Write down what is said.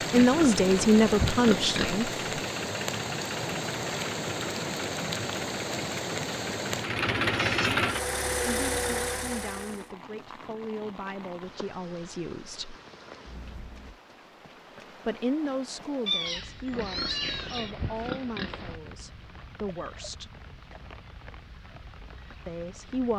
In those days, he never punished me. He came down with the great folio Bible which he always used. But in those school days, he was, of all my foes, the worst. He was